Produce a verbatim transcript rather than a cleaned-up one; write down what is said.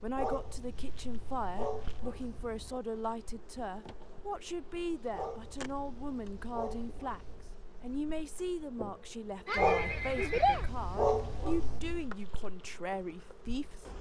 When I got to the kitchen fire, looking for a sod of lighted turf, what should be there but an old woman carding flax? And you may see the mark she left on my face with the card. You doing, you contrary thief?